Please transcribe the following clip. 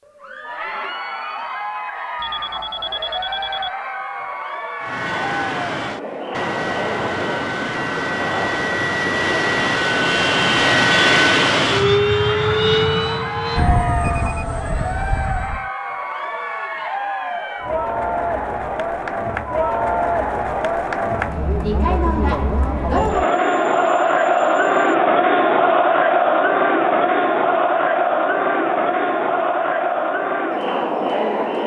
(no speech)